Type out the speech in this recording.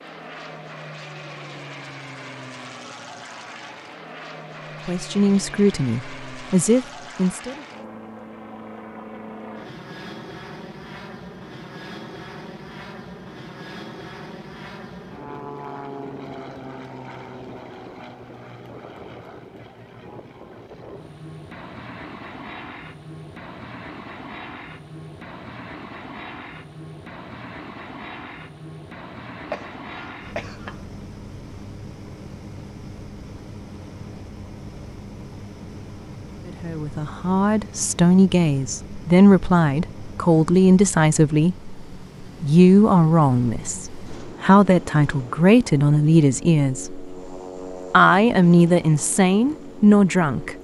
Questioning scrutiny, as if instead of... her with a hard, stony gaze, then replied, coldly and decisively, "You are wrong, miss." How that title grated on Alita's ears. "I am neither insane nor drunk.